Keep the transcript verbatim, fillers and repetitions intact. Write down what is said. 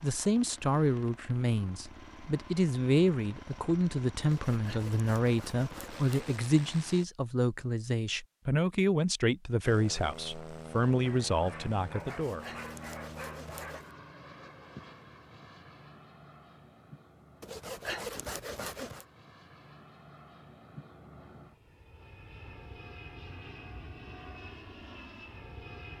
The same story route remains, but it is varied according to the temperament of the narrator or the exigencies of localization. Pinocchio went straight to the fairy's house, firmly resolved to knock at the door.